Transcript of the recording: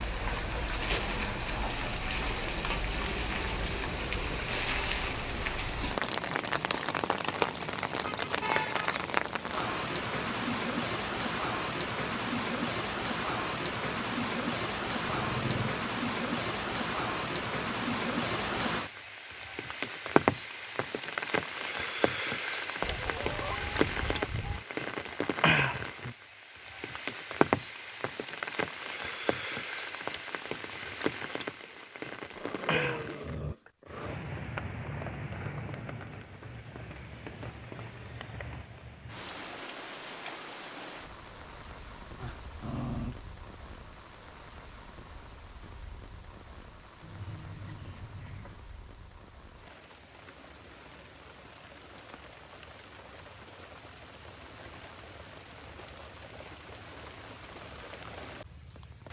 (no speech)